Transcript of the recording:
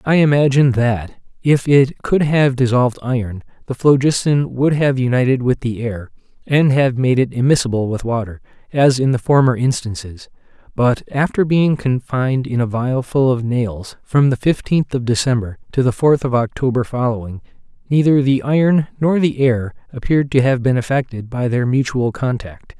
I imagine that, if it could have dissolved iron, the phlogiston would have united with the air, and have made it immiscible with water, as in the former instances. But after being confined in a vial full of nails from the 15th of December to the 4th of October following, neither the iron nor the air appeared to have been affected by their mutual contact.